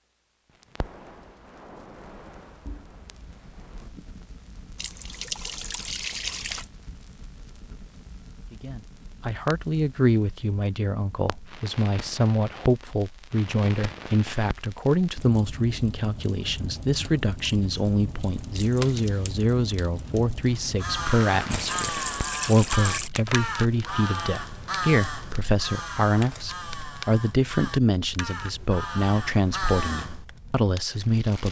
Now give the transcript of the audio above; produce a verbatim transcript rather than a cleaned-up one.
"Again, I heartily agree with you, my dear uncle," was my somewhat hopeful rejoinder. "In fact, according to the most recent calculations, this reduction is only zero point zero zero zero zero four three six per atmosphere, or per every thirty feet of depth. Here, Professor Aronnax, are the different dimensions of this boat now transporting you. The Nautilus is made up of